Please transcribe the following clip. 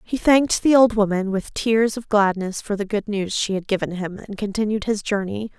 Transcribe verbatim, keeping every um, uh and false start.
He thanked the old woman with tears of gladness for the good news she had given him and continued his journey,